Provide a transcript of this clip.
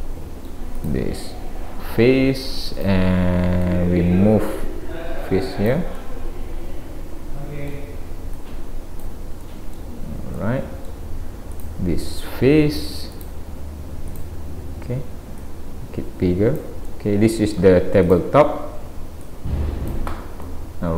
this face, and we move face here. Alright, this face, okay, make it bigger. Okay, this is the tabletop.